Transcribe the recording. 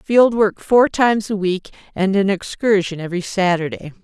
field work 4 times a week, and an excursion every Saturday.